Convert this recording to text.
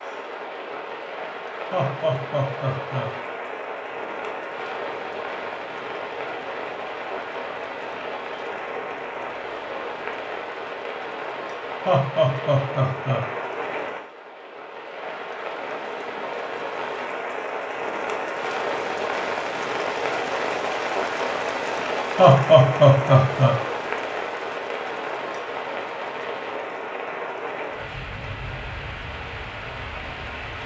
(no speech)